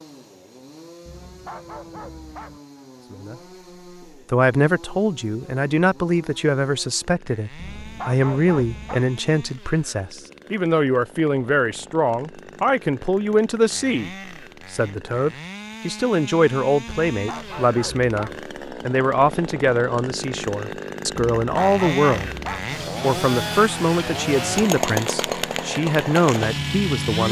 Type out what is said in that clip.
Though I have never told you, and I do not believe that you have ever suspected it, I am really an enchanted princess. Even though you are feeling very strong, I can pull you into the sea, said the toad. He still enjoyed her old playmate, Labismena, and they were often together on the seashore, this girl in all the world. For from the first moment that she had seen the prince, she had known that he was the one